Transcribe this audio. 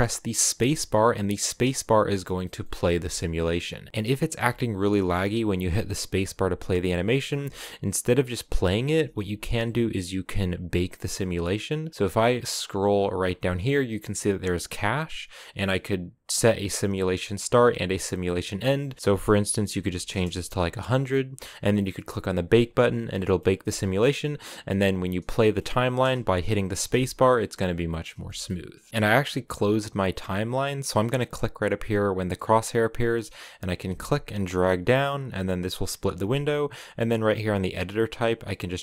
press the space bar, and the space bar is going to play the simulation. And if it's acting really laggy when you hit the space bar to play the animation, instead of just playing it, what you can do is you can bake the simulation. So if I scroll right down here, you can see that there's cache, and I could set a simulation start and a simulation end. So for instance, you could just change this to like 100, and then you could click on the bake button and it'll bake the simulation. And then when you play the timeline by hitting the space bar, it's going to be much more smooth. And I actually closed my timeline, so I'm going to click right up here when the crosshair appears, and I can click and drag down, and then this will split the window. And then right here on the editor type, I can just